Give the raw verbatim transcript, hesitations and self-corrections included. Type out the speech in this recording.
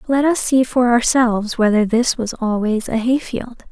Let us see for ourselves whether this was always a hayfield.